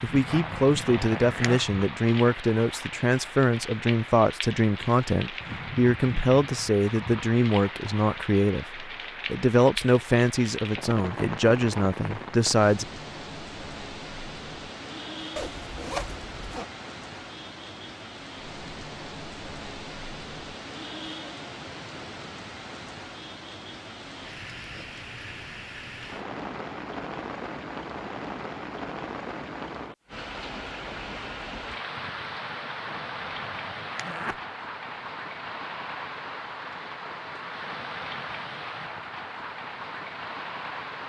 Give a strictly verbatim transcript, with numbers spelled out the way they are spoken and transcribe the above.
If we keep closely to the definition that dream work denotes the transference of dream thoughts to dream content, we are compelled to say that the dream work is not creative. It develops no fancies of its own. It judges nothing, decides